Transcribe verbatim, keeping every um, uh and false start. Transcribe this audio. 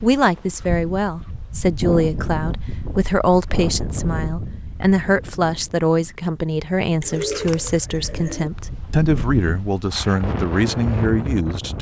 "We like this very well," said Julia Cloud, with her old patient smile, and the hurt flush that always accompanied her answers to her sister's contempt. The attentive reader will discern that the reasoning here used